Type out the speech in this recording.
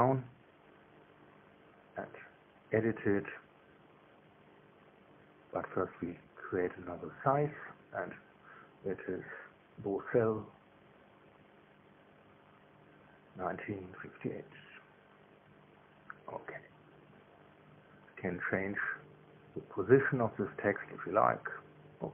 down and edit it. But first we create another size, and it is Bocel 1958. Okay. You can change the position of this text if you like.